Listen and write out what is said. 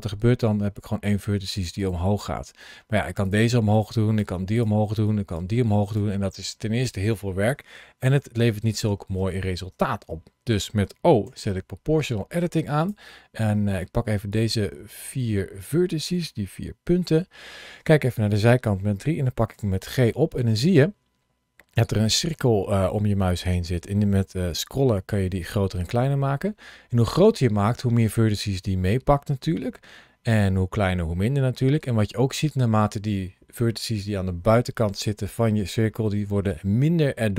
er gebeurt dan, heb ik gewoon 1 vertices die omhoog gaat. Maar ja, ik kan deze omhoog doen, ik kan die omhoog doen, ik kan die omhoog doen. En dat is ten eerste heel veel werk en het levert niet zulk mooi resultaat op. Dus met O zet ik proportional editing aan. En ik pak even deze 4 vertices, die 4 punten. Kijk even naar de zijkant met 3 en dan pak ik hem met G op. En dan zie je dat er een cirkel om je muis heen zit. En met scrollen kan je die groter en kleiner maken. En hoe groter je maakt, hoe meer vertices die meepakt natuurlijk. En hoe kleiner, hoe minder natuurlijk. En wat je ook ziet, naarmate die vertices die aan de buitenkant zitten van je cirkel, die worden minder